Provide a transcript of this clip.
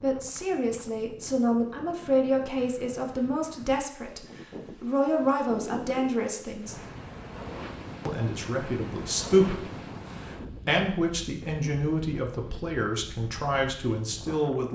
But seriously, Tsunami, I'm afraid your case is of the most desperate. Royal rivals are dangerous things. And it's reputably stupid, and which the ingenuity of the players contrives to instill with